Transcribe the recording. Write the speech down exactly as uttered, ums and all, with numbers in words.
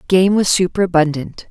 Game was super abundant.